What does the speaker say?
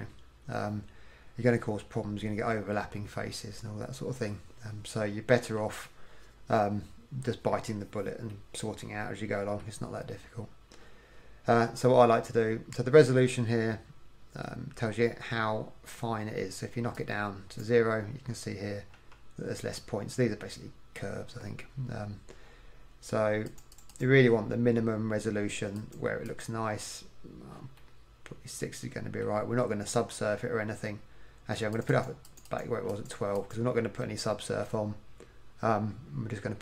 you're going to cause problems. You're going to get overlapping faces and all that sort of thing. So you're better off just biting the bullet and sorting out as you go along. It's not that difficult. So what I like to do, so the resolution here tells you how fine it is. So if you knock it down to 0, you can see here that there's less points. These are basically curves, I think. So you really want the minimum resolution where it looks nice. Probably 6 is going to be right. We're not going to subsurf it or anything. Actually, I'm going to put it up back where it was at 12 because we're not going to put any subsurf on. We're just going to